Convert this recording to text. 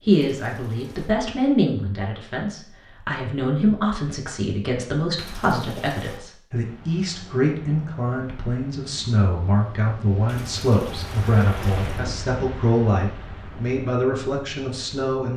He is, I believe, the best man in England at a defense. I have known him often succeed against the most positive evidence. The east great inclined plains of snow marked out the wide slopes of Ranipole, a sepulchral light made by the reflection of snow and